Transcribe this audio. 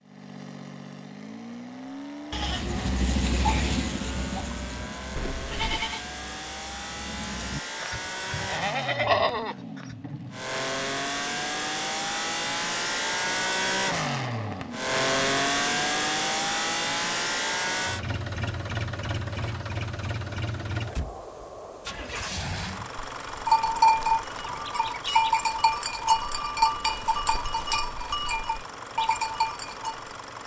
(no speech)